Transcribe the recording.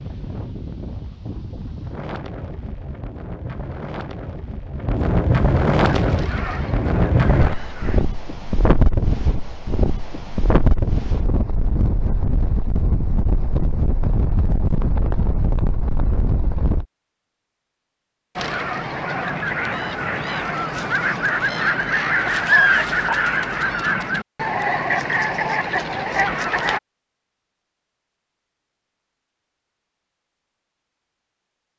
(no speech)